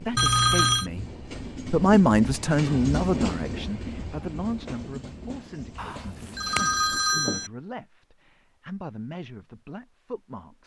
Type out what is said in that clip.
That escaped me, but my mind was turned in another direction by the large number of false indications of the murderer left, and by the measure of the black footmarks